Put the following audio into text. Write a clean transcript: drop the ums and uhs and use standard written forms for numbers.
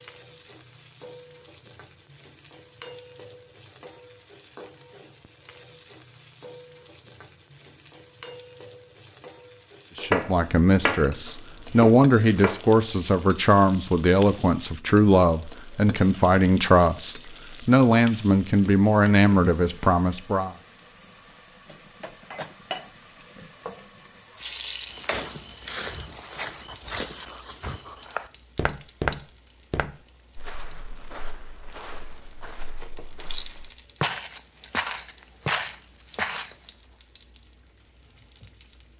Ship like a mistress. No wonder he discourses of her charms with the eloquence of true love and confiding trust. No landsman can be more enamored of his promised bride.